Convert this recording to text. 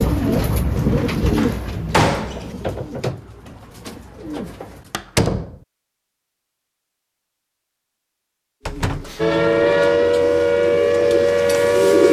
(no speech)